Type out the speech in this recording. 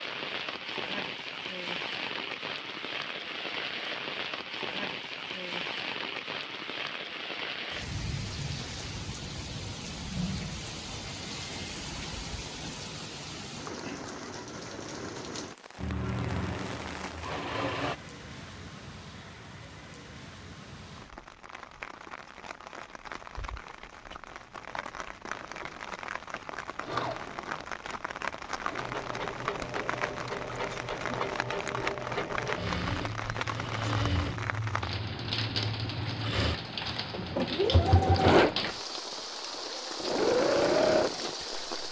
(no speech)